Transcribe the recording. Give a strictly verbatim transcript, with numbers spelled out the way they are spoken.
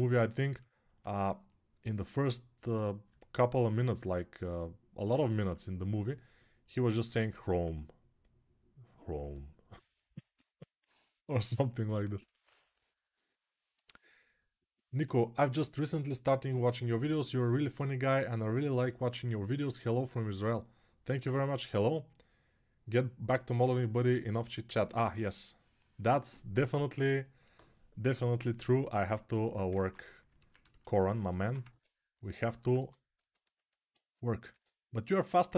movie, I think uh, in the first uh, couple of minutes, like uh, a lot of minutes in the movie, he was just saying Chrome. Chrome. Or something like this. Nico, I've just recently started watching your videos. You're a really funny guy and I really like watching your videos. Hello from Israel. Thank you very much. Hello. Get back to modeling, buddy. Enough chit chat. Ah, yes. That's definitely, definitely true. I have to uh, work. Koran, my man. We have to work. But you are faster